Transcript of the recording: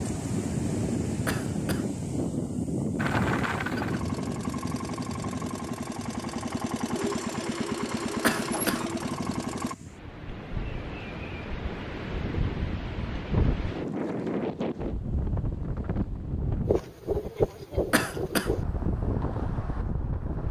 (no speech)